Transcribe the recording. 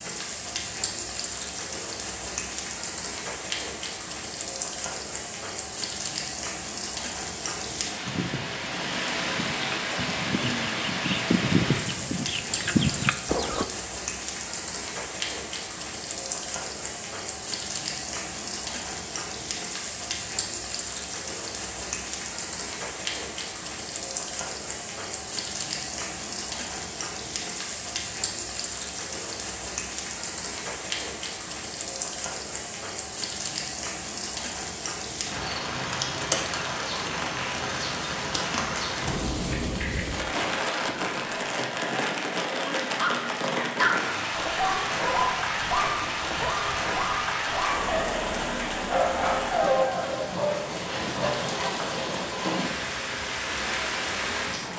(no speech)